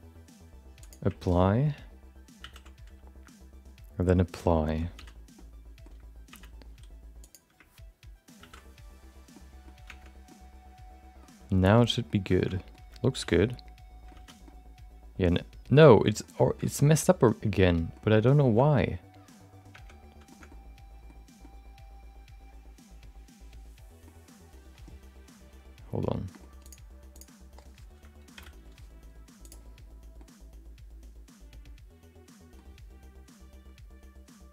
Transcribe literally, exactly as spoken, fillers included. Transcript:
apply, and then apply. Now it should be good. Looks good. Yeah, no, it's or it's messed up again, but I don't know why. Hold on.